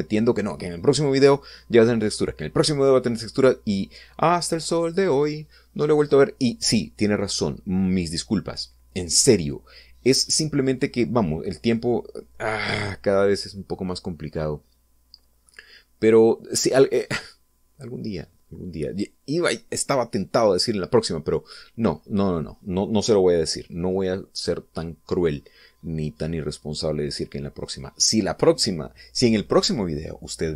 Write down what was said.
Entiendo que no, que en el próximo video ya va a tener textura, que en el próximo video va a tener textura y hasta el sol de hoy no lo he vuelto a ver. Y sí, tiene razón, mis disculpas, en serio. Es simplemente que, vamos, el tiempo cada vez es un poco más complicado. Pero sí, algún día. Estaba tentado a decir en la próxima, pero no se lo voy a decir. No voy a ser tan cruel ni tan irresponsable de decir que en la próxima. Si en el próximo video usted